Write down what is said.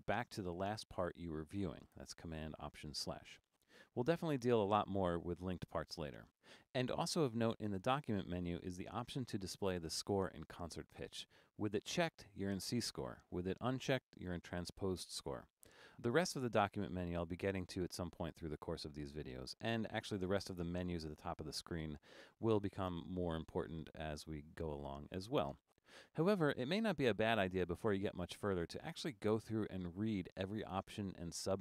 back to the last part you were viewing. That's Command-Option/. We'll definitely deal a lot more with linked parts later. And also of note in the document menu is the option to display the score in concert pitch. With it checked, you're in C-score. With it unchecked, you're in transposed score. The rest of the document menu I'll be getting to at some point through the course of these videos, and actually the rest of the menus at the top of the screen will become more important as we go along as well. However, it may not be a bad idea before you get much further to actually go through and read every option and